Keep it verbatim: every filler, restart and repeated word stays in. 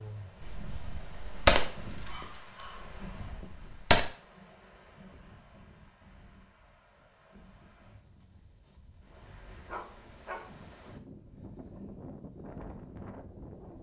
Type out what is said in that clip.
(no speech)